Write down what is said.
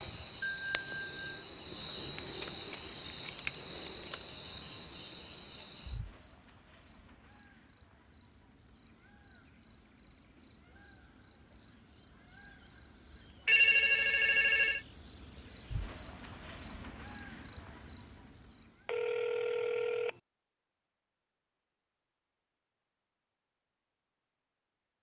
(no speech)